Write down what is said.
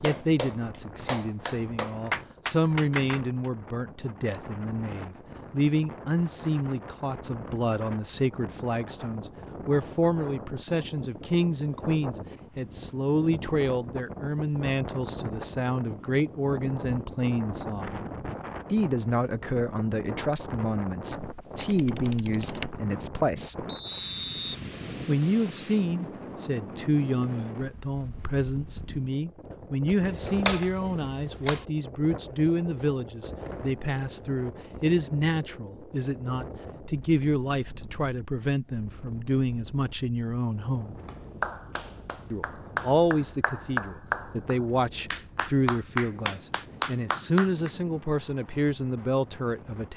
Yet they did not succeed in saving all. Some remained and were burnt to death in the nave, leaving unseemly clots of blood on the sacred flagstones where formerly processions of kings and queens had slowly trailed their ermine mantles to the sound of great organs and plain song. D does not occur on the Etruscan monuments, T being used in its place. "When you have seen," said two young Breton peasants to me, "when you have seen with your own eyes what these brutes do in the villages they pass through, it is natural, is it not, to give your life to try to prevent them from doing as much in your own home?" Always the cathedral that they watch through their field glasses, and as soon as a single person appears in the bell turret of a